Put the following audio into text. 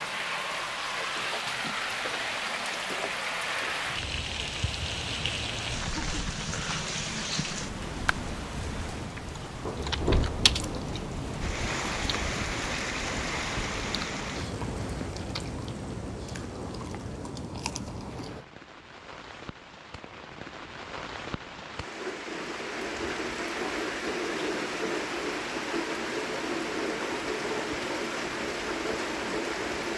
(no speech)